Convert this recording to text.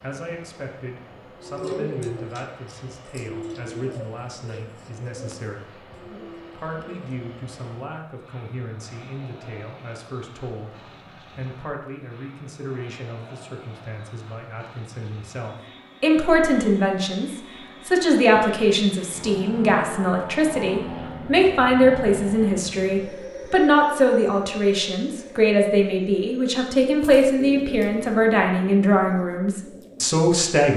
As I expected, some amendment of Atkinson's tale, as written last night, is necessary, partly due to some lack of coherency in the tale as first told, and partly a reconsideration of the circumstances by Atkinson himself. Important inventions, such as the applications of steam, gas, and electricity, may find their places in history, but not so the alterations, great as they may be, which have taken place in the appearance of our dining and drawing rooms. So staggering.